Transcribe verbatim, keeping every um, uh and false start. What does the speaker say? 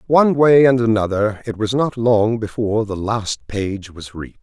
One way and another, it was not long before the last page was reached.